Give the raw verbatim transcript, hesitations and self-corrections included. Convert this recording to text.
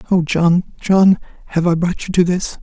Oh, John, John, have I brought you to this?